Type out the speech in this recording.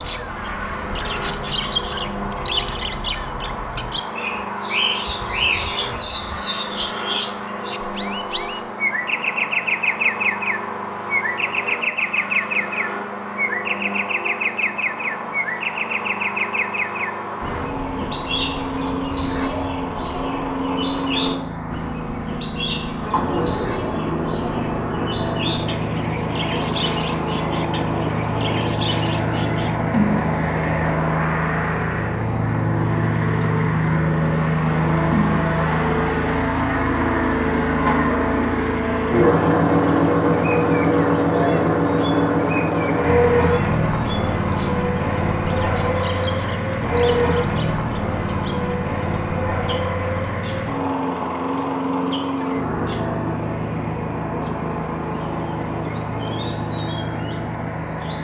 (no speech)